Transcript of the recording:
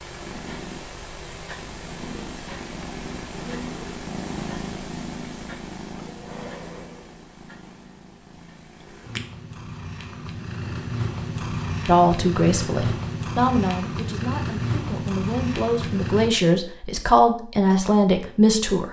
all too gracefully. The phenomenon, which is not unfrequent when the wind blows from the glaciers, is called in Icelandic mistur.